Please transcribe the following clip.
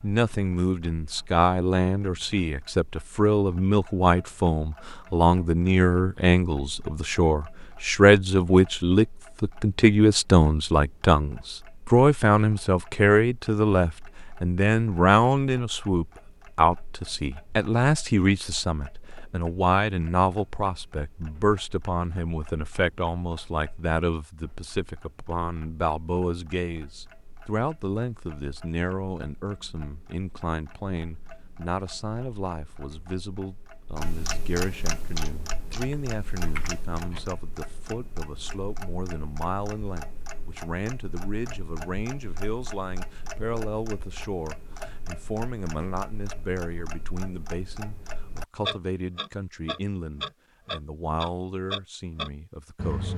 Nothing moved in sky, land, or sea except a frill of milk-white foam along the nearer angles of the shore, shreds of which licked the contiguous stones like tongues. Troy found himself carried to the left and then round in a swoop out to sea. At last he reached the summit, and a wide and novel prospect burst upon him with an effect almost like that of the Pacific upon Balboa's gaze. Throughout the length of this narrow and irksome inclined plane, not a sign of life was visible on this garish afternoon. 3 in the afternoon he found himself at the foot of a slope more than a mile in length, which ran to the ridge of a range of hills lying parallel with the shore, and forming a monotonous barrier between the basin of cultivated country inland and the wilder scenery of the coast.